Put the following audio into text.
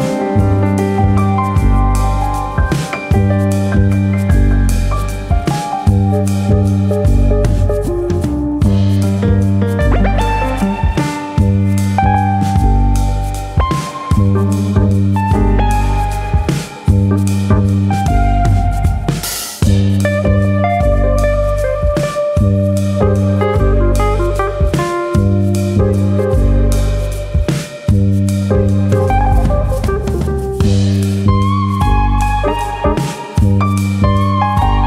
(no speech)